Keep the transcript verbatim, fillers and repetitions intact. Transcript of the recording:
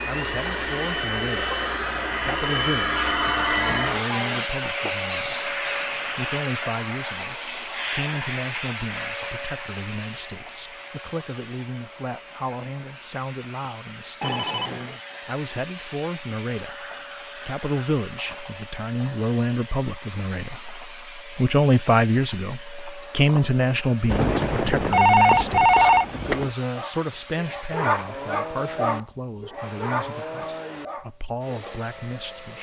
I was heading for the capital village of the former Loyang Republic of Yunnan, with only five years ago came into national being the Protectorate of the United States. The click of it leaving the flat, hollow handle sounded loud in the stillness of the room. I was headed for Nareda, capital village of the tiny lowland Republic of Nareda, which only five years ago came into national being as a Protectorate of the United States. It was a sort of Spanish pattern outside, partially enclosed by the wings of the house. A pall of black mist would